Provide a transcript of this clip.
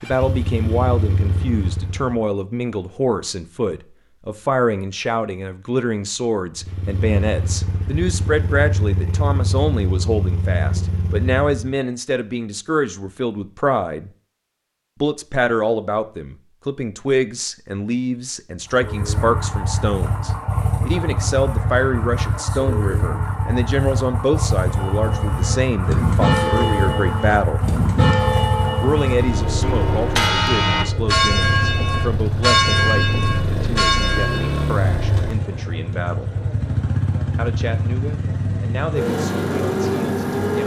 The battle became wild and confused, a turmoil of mingled horse and foot, of firing and shouting, and of glittering swords and bayonets. The news spread gradually that Thomas only was holding fast, but now his men, instead of being discouraged, were filled with pride. Bullets pattered all about them, clipping twigs and leaves and striking sparks from stones. It even excelled the fiery rush at Stone River, and the generals on both sides were largely the same that had fought the earlier great battle. Whirling eddies of smoke alternately hid and disclosed enemies. From both left and right, continuous and deafening crash of infantry in battle. Out of Chattanooga, and now they would soon be on its heels.